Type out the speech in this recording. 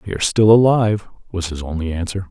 "You're still alive," was his only answer.